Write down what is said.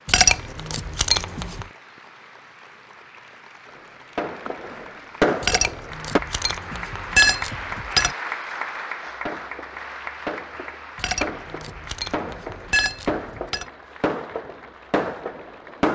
(no speech)